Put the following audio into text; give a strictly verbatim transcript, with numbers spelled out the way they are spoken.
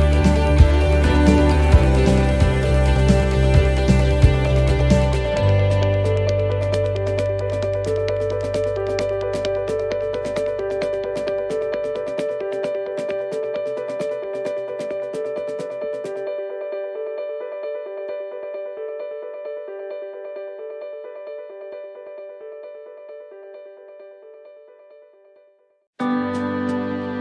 (no speech)